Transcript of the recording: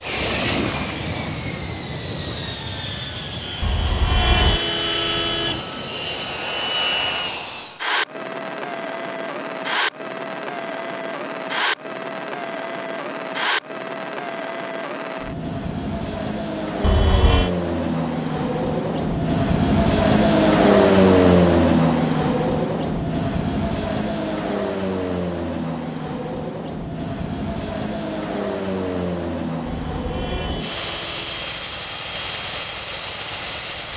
(no speech)